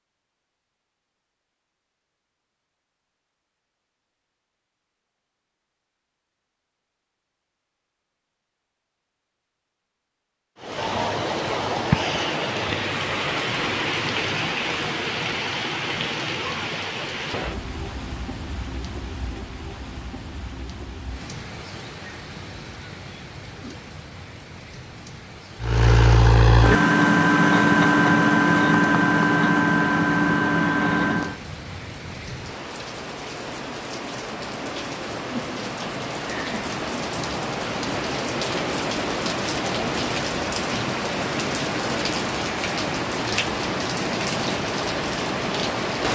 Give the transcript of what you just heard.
(no speech)